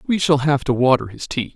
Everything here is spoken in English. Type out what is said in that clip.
We shall have to water his tea.